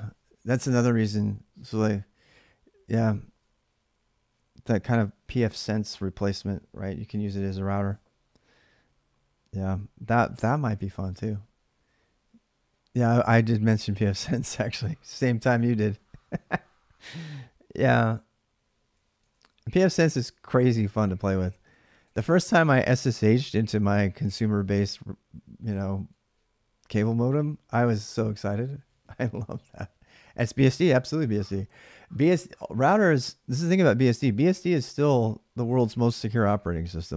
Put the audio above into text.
That's another reason. So like, yeah, that kind of pfSense replacement, right? You can use it as a router. Yeah, that might be fun too. Yeah, I did mention pfSense actually, same time you did. Yeah, pfSense is crazy fun to play with. The first time I SSH'd into my consumer-based, you know, cable modem, I was so excited. I love that. It's BSD, absolutely BSD. BSD routers, this is the thing about BSD. BSD is still the world's most secure operating system.